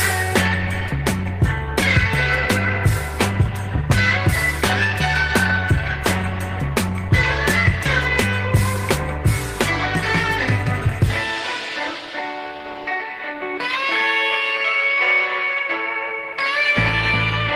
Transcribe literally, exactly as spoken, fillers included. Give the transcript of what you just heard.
(no speech)